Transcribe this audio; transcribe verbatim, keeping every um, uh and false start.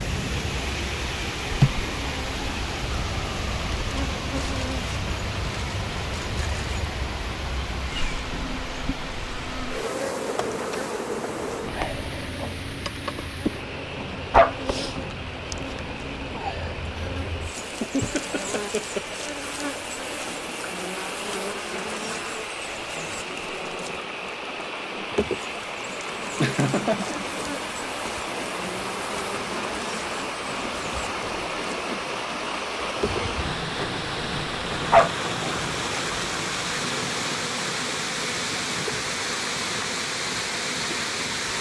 (no speech)